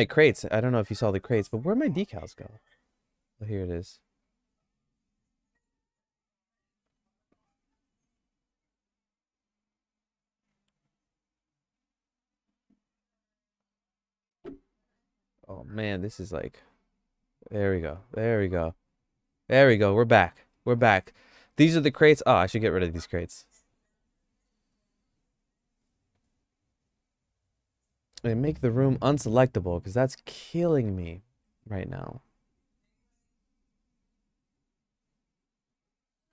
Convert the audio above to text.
Crates. I don't know if you saw the crates, but where'd my decals go? Oh, here it is. Oh man, this is like, there we go. There we go. There we go. We're back. We're back. These are the crates. Oh, I should get rid of these crates. And make the room unselectable, because that's killing me right now.